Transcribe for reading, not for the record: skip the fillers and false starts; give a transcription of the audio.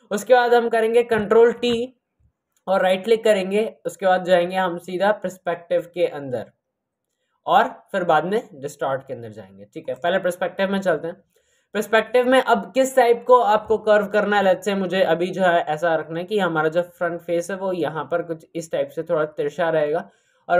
उसके बाद हम करेंगे कंट्रोल T और राइट क्लिक करेंगे। उसके बाद जाएंगे हम सीधा पर्सपेक्टिव के अंदर और फिर बाद में डिस्टॉर्ट के अंदर जाएंगे। ठीक है, पहले पर्सपेक्टिव में चलते हैं। पर्सपेक्टिव में अब किस टाइप को आपको कर्व करना है, लेट्स से मुझे अभी जो है ऐसा रखना है कि हमारा जो फ्रंट फेस है वो यहाँ पर कुछ इस टाइप से थोड़ा तिरछा रहेगा और